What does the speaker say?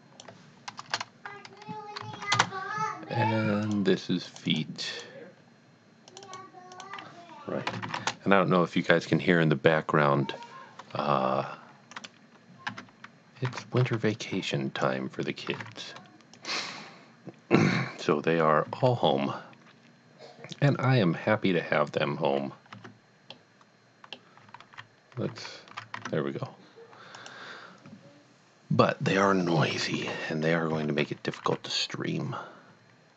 And this is feet. Right. And I don't know if you guys can hear in the background, it's winter vacation time for the kids. So they are all home. And I am happy to have them home. There we go. But they are noisy, and they are going to make it difficult to stream.